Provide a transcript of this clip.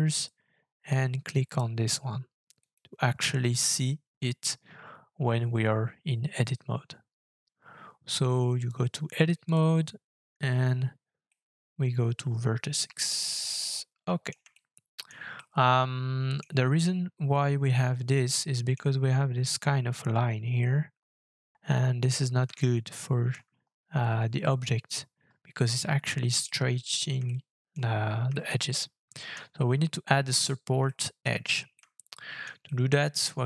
and click on this one to actually see it when we are in edit mode. So you go to edit mode and we go to vertex. Okay. The reason why we have this is because we have this kind of line here, and this is not good for the object because it's actually stretching the edges. So we need to add a support edge. To do that,